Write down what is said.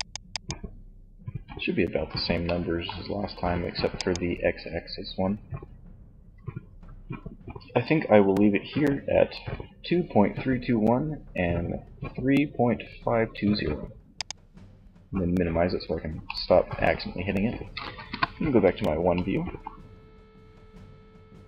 Should be about the same numbers as last time, except for the x-axis one. I think I will leave it here at 2.321 and 3.520. And then minimize it so I can stop accidentally hitting it. I'm going to go back to my one view.